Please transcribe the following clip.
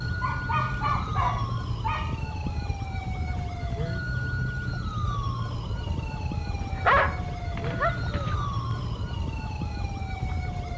(no speech)